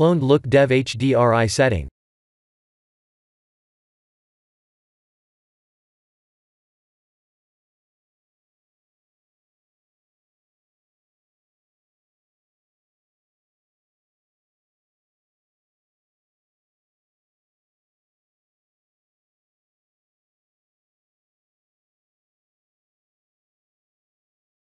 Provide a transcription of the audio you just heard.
Cloned look dev HDRI setting.